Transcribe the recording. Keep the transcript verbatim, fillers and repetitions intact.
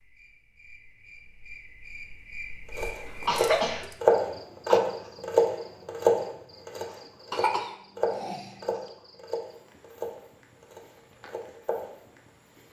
(no speech)